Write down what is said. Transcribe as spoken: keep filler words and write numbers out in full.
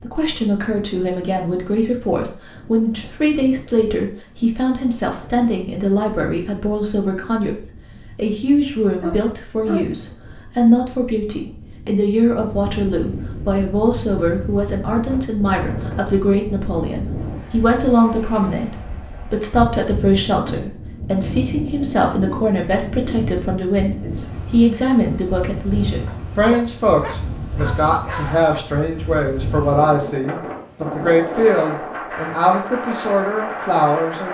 The question occurred to him again with greater force when three days later he found himself standing in the library at Borlsover Conyers, a huge room built for use, and not for beauty, in the year of Waterloo, by a Borlsover who was an ardent admirer of the great Napoleon. He went along the promenade, but stopped at the first shelter, and seating himself in the corner best protected from the wind, he examined the book at leisure. Strange folks has got to have strange ways, for what I see, of the great field, and out of the disorder flowers and